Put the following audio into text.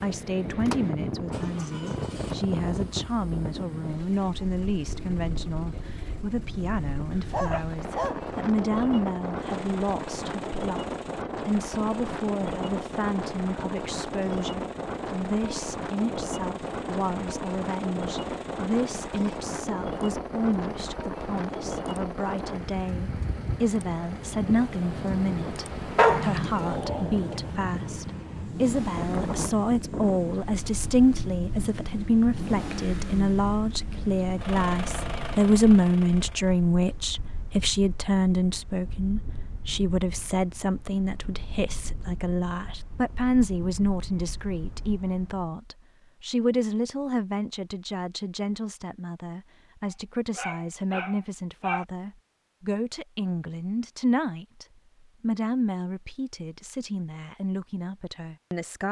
I stayed 20 minutes with Pansy. She has a charming little room, not in the least conventional, with a piano and flowers. But Madame Mel had lost her pluck, and saw before her the phantom of exposure. This in itself was a revenge. This in itself was almost the promise of a brighter day. Isabel said nothing for a minute. Her heart beat fast. Isabel saw it all as distinctly as if it had been reflected in a large, clear glass. There was a moment during which, if she had turned and spoken, she would have said something that would hiss like a lash. But Pansy was not indiscreet, even in thought. She would as little have ventured to judge her gentle stepmother as to criticize her magnificent father. "Go to England tonight," Madame Mel repeated, sitting there and looking up at her. "In the sky